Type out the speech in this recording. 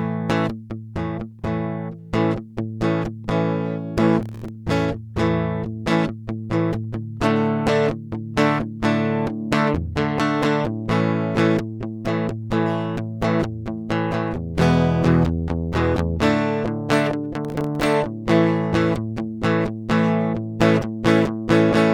(no speech)